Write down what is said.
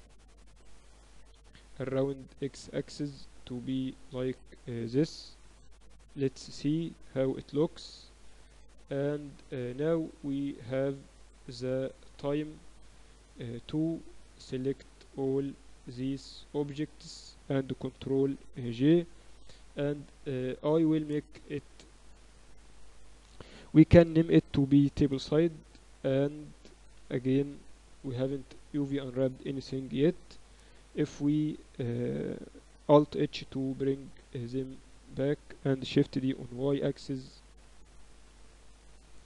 around x-axis to be like this. Let's see how it looks. And now we have the time to select all these objects and control J, and I will make it, we can name it to be table side, and again we haven't UV unwrapped anything yet. If we Alt H to bring them back and Shift D on Y axis,